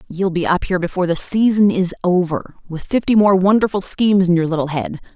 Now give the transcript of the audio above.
You'll be up here before the season is over, with 50 more wonderful schemes in your little head.